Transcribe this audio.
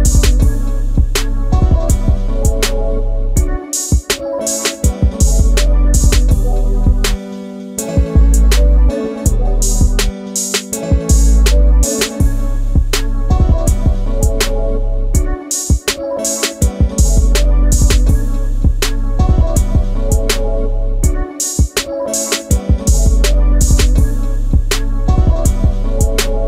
(no speech)